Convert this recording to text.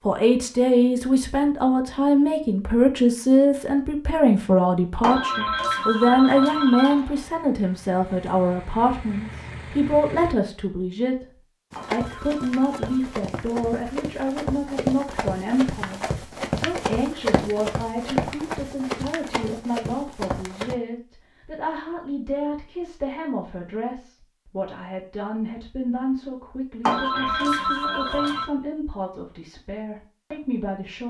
For 8 days, we spent our time making purchases and preparing for our departure. Then a young man presented himself at our apartment. He brought letters to Brigitte. I could not leave that door at which I would not have knocked for an empire. So anxious was I to prove the sincerity of my love for Brigitte that I hardly dared kiss the hem of her dress. What I had done so quickly that I seemed to have obeyed some impulse of despair. Take me by the shoulder.